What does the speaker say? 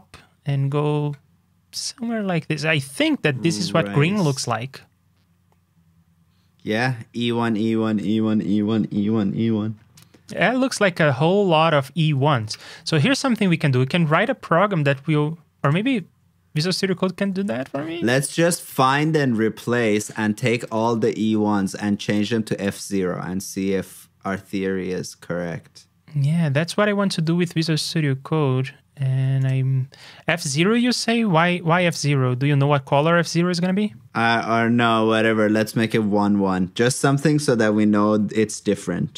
and go somewhere like this. I think that this is what green looks like. Yeah, E1, E1, E1, E1, E1, E1. It looks like a whole lot of E1s. So here's something we can do. We can write a program that will, or maybe Visual Studio Code can do that for me. Let's just find and replace and take all the E1s and change them to F0 and see if our theory is correct. Yeah, that's what I want to do with Visual Studio Code. And I'm F0, you say? Why F0? Do you know what color F0 is going to be? Or no, whatever. Let's make it 1, 1. Just something so that we know it's different.